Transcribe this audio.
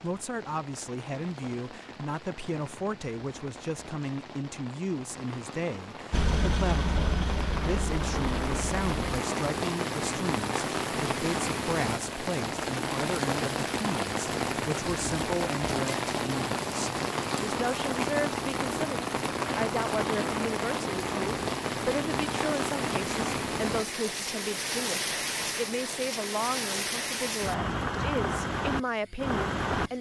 Mozart obviously had in view not the pianoforte, which was just coming into use in his day, but the clavichord. This instrument was sounded by striking the strings with bits of brass placed in the farther end of the keys, which were simple and direct movements. This notion deserves to be considered. I doubt whether it's universally true, but if it be true in some cases, and those cases can be distinguished, it may save a long and uncomfortable delay. It is, in my opinion, an